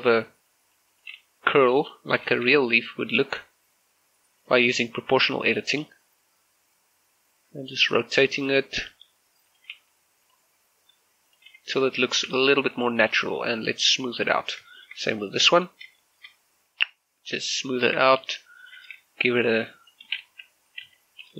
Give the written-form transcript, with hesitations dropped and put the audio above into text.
a curl like a real leaf would look by using proportional editing. And just rotating it till it looks a little bit more natural, and let's smooth it out. Same with this one. Just smooth it out, give it a